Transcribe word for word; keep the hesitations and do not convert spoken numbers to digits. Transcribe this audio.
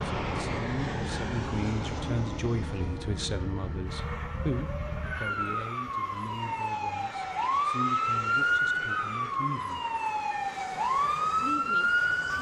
The seven queens returned joyfully to his seven mothers, who, by the aid of the many of their wives, soon became the richest people in the kingdom. Leave me.